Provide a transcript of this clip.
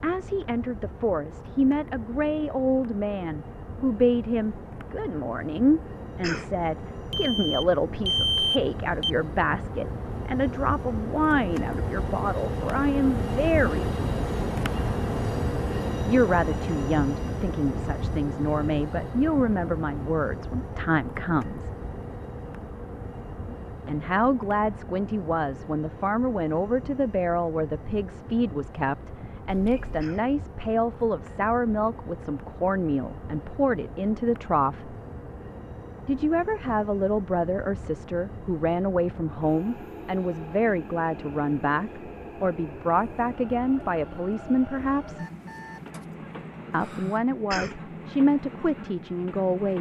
As he entered the forest, he met a gray old man who bade him good morning and said, "Give me a little piece of cake out of your basket and a drop of wine out of your bottle, for I am very..." You're rather too young to be thinking of such things, Normay, but you'll remember my words when the time comes. And how glad Squinty was when the farmer went over to the barrel where the pig's feed was kept and mixed a nice pailful of sour milk with some cornmeal and poured it into the trough. Did you ever have a little brother or sister who ran away from home and was very glad to run back, or be brought back again by a policeman perhaps? And when it was, she meant to quit teaching and go away